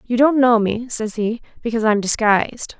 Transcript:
You don't know me, says he, because I'm disguised.